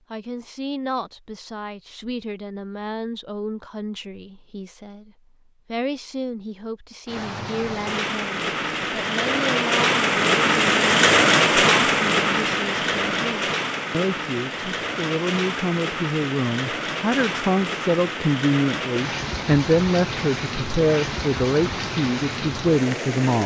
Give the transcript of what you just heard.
"I can see naught beside sweeter than a man's own country," he said. Very soon he hoped to see his dear land again, but many a long and weary Dorothy took the little newcomer to her room, had her trunk settled conveniently, and then left her to prepare for the late tea which was waiting for them all.